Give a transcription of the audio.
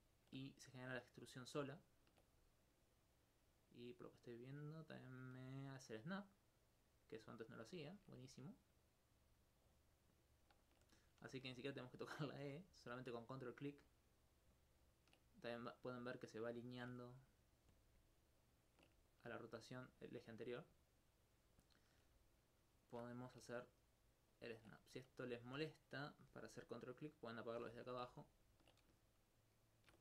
y se genera la extrusión sola. Y por lo que estoy viendo también me hace el snap, que eso antes no lo hacía. Buenísimo. Así que ni siquiera tenemos que tocar la E, solamente con control clic. También pueden ver que se va alineando a la rotación el eje anterior. Podemos hacer el snap. Si esto les molesta, para hacer control clic pueden apagarlo desde acá abajo